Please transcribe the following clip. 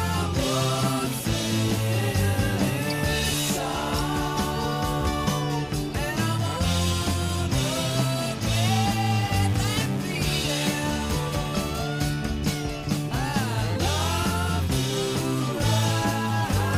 (no speech)